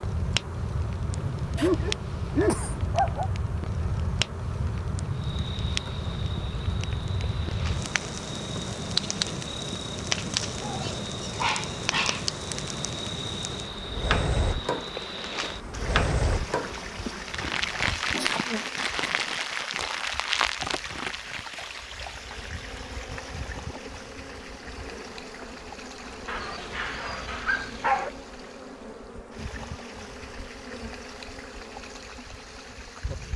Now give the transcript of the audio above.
(no speech)